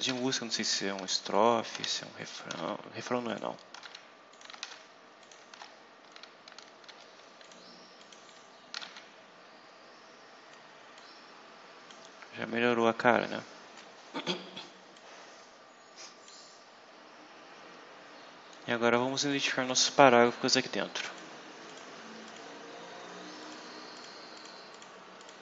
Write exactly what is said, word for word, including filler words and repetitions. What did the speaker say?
de música, não sei se é uma estrofe, se é um refrão. Refrão não é não. Já melhorou a cara, né? E agora vamos identificar nossos parágrafos aqui dentro.